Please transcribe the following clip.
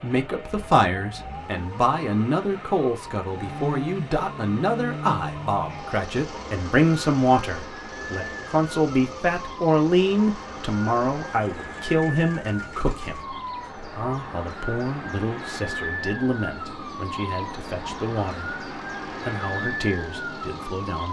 Make up the fires, and buy another coal scuttle before you dot another I, Bob Cratchit. And bring some water. Let Hansel be fat or lean, tomorrow I will kill him and cook him. Ah, how the poor little sister did lament when she had to fetch the water, and how her tears did flow down